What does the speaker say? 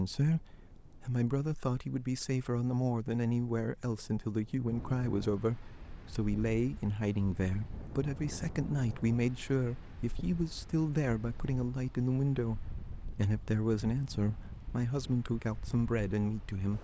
sir, and my brother thought he would be safer on the moor than anywhere else until the hue and cry was over, so we lay in hiding there. But every second night we made sure if he was still there by putting a light in the window, and if there was an answer, my husband took out some bread and meat to him